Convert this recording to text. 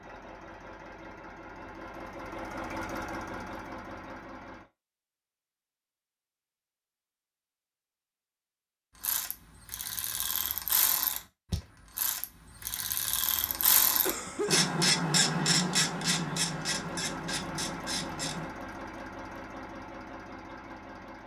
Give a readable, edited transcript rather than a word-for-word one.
(no speech)